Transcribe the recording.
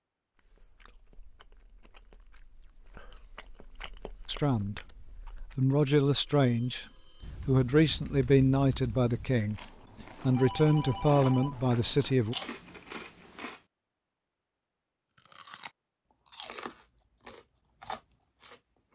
Strand, and Roger Lestrange, who had recently been knighted by the King and returned to Parliament by the city of